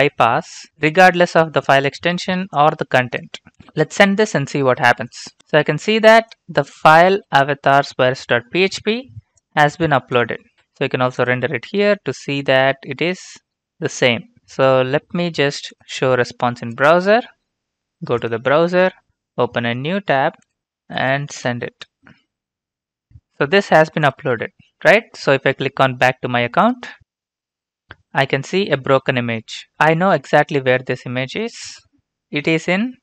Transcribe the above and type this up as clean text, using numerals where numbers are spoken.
bypass regardless of the file extension or the content. Let's send this and see what happens. So I can see that the file avatar_squares.php has been uploaded. So you can also render it here to see that it is the same. So let me just show response in browser. Go to the browser, open a new tab and send it. So this has been uploaded, right? So if I click on back to my account, I can see a broken image. I know exactly where this image is. It is in